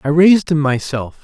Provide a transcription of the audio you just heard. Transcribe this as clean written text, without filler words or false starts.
I raised him myself.